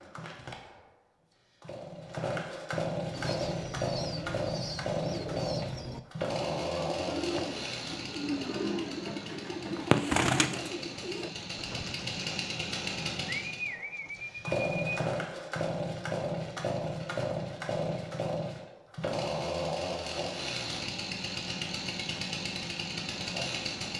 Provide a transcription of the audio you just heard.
(no speech)